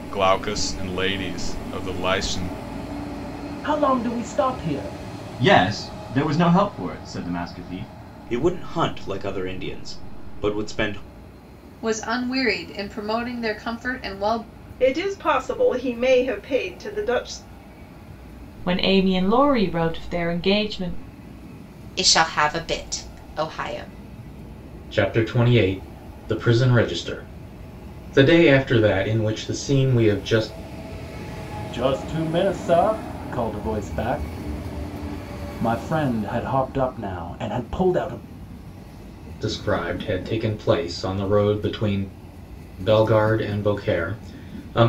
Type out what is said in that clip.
Glaucus and ladies of the Lycian. How long do we stop here? Yes, there was no help for it, said the Master Thief. He wouldn't hunt like other Indians, but would spend... was unwearied in promoting their comfort and well... It is possible he may have paid to the Dutch... When Amy and Laurie wrote of their engagement. It shall have a bit, Ohio. Chapter 28, The Prison Register. The day after that in which the scene we have just 2 minutes, sir, called a voice back. My friend had hopped up now and had pulled out a... described had taken place on the road between Bellegarde and Beaucaire,